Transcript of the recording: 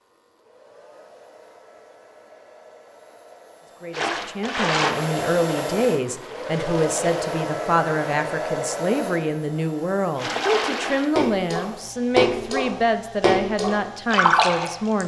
Greatest champion in the early days, and who is said to be the father of African slavery in the New World. To trim the lamps and make 3 beds that I had not time for this morning.